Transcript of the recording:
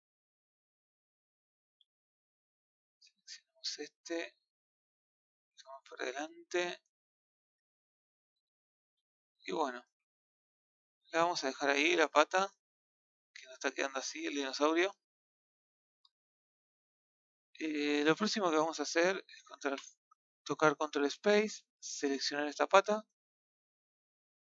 Seleccionamos este, vamos para adelante y bueno, la vamos a dejar ahí la pata, que nos está quedando así el dinosaurio. Lo próximo que vamos a hacer es tocar Control Space, seleccionar esta pata